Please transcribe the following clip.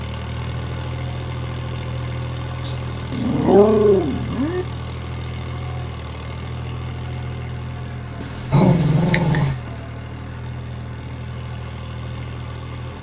(no speech)